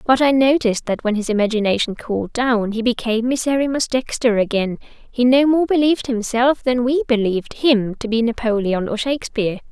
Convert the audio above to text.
But I noticed that when his imagination cooled down, he became Miserrimus Dexter again. He no more believed himself than we believed him to be Napoleon or Shakespeare.